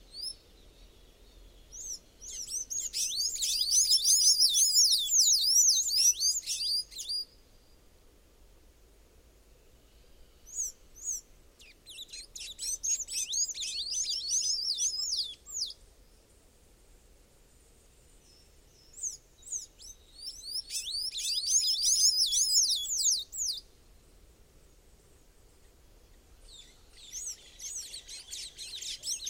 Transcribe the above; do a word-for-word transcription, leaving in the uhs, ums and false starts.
(no speech)